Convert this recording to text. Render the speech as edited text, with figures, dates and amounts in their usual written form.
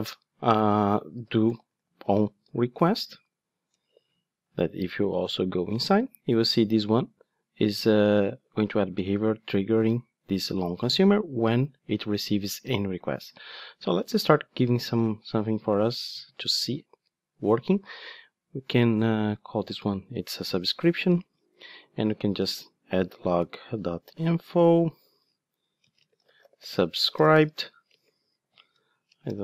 do on request, that if you also go inside, you will see this one is going to add behavior triggering this long consumer when it receives any request. So let's start giving something for us to see working. We can call this one, it's a subscription, and we can just add log.info subscribed.